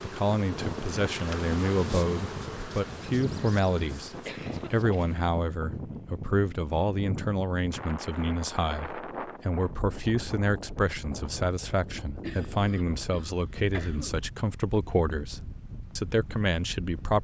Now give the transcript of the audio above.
The colony took possession of their new abode with but few formalities. Everyone, however, approved of all the internal arrangements of Nina's Hive, and were profuse in their expressions of satisfaction at finding themselves located in such comfortable quarters. At their command should be properly